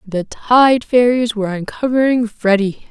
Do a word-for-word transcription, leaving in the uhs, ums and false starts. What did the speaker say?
The Tide Fairies were uncovering Freddy.